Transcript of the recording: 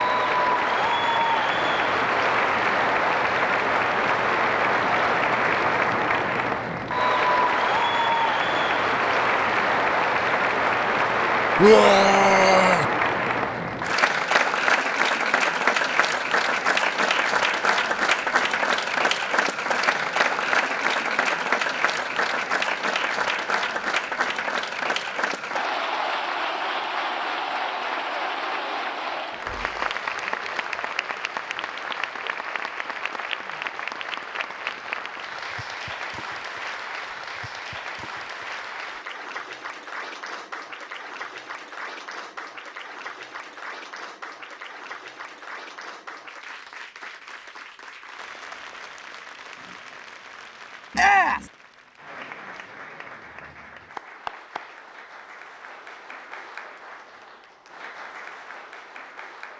(no speech)